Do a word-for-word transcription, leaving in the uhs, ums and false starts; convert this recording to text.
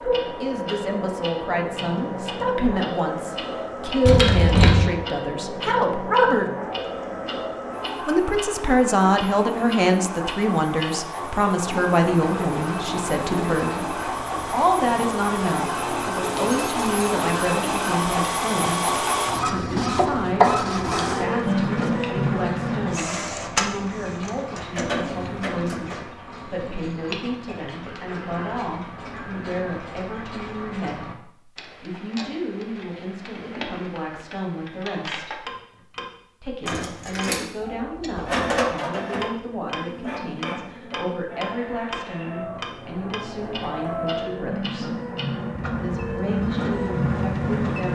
Is this imbecile? Cried some. Stop him at once. Kill him, shrieked others. Help, Robert! When the Princess Parizade held in her hands the three wonders promised her by the old woman, she said to the bird, all that is not enough. It was owing to me that my brother should come back home. Besides, he was vast and black stones, and will hear a multitude of helping voices, but pay no heed to them, and above all, beware of ever turning your head. If you do, you will instantly become a black stone like the rest. Take it, and then you go down the mountain and look into the water it contains over every black stone, and you will soon find your two brothers. This brings you perfectly together.